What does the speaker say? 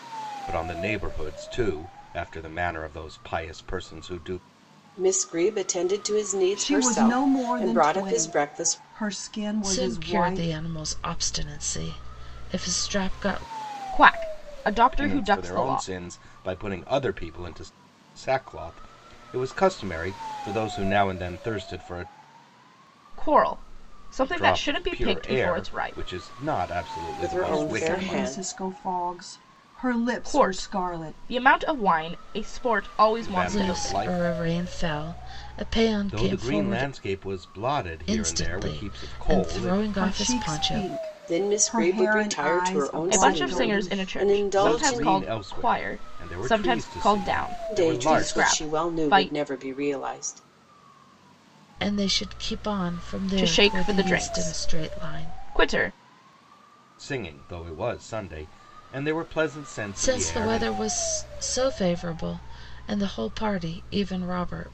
but on the neighbourhoods too, after the manner of those pious persons who do. Miss Greeb attended to his needs herself and brought up his breakfast. Her skin was as white. Cured the animal's obstinacy. If his strap got... Quack! A doctor who ducks the law. For their own sins by putting other people into sackcloth, it was customary for those who now and then thirsted for a quarrel. Something that shouldn't be picked before it's ripe. Which is not absolutely the most wicked. Francisco Foggs. Her lips were scarlet. The amount of wine a sport always wants to loose. Or a rain fell. A peon came forward. Though the green landscape was blotted here and there with heaps of coal, and throwing off his poncho. Then Miss Greeb would retire to her own. A bunch of singers in a church, sometimes called choir, sometimes called down. Daydreams which she well knew would never be realized. And they should keep on from there to shake for the drinks in a straight line. Quitter. Singing, though it was Sunday, and there were pleasant scents in the air. Since the weather was so favorable, and the whole party, even Robert,